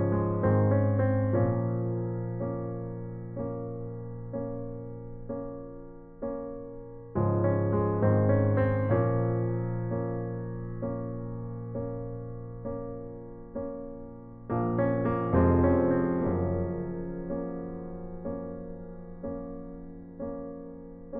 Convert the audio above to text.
(no speech)